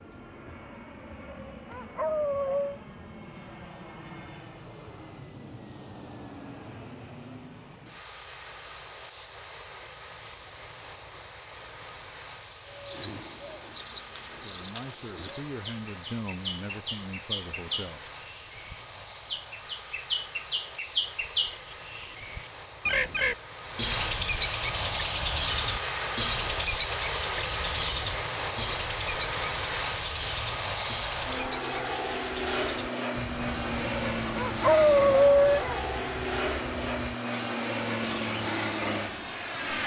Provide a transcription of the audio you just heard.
A three-year-handed gentleman never came inside the hotel.